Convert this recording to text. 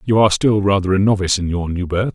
You are still rather a novice in your new berth.